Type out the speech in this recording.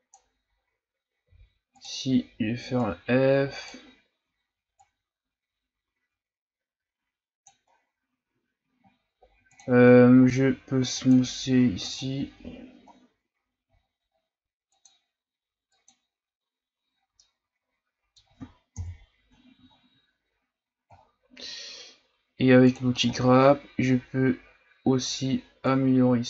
Si je vais faire un F, je peux smousser ici. Et avec l'outil grab, je peux aussi améliorer